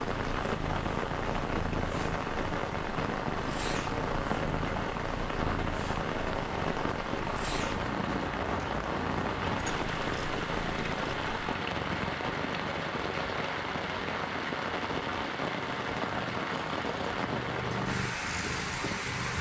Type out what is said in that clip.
(no speech)